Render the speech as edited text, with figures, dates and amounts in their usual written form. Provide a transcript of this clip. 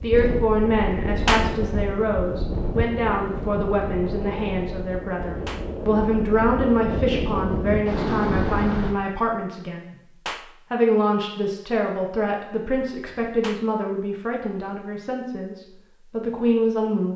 The earth-born men, as fast as they arose, went down before the weapons in the hands of their brethren. "I will have him drowned in my fish pond the very next time I find him in my apartments again." Having launched this terrible threat, the prince expected his mother would be frightened out of her senses, but the queen was unmoved.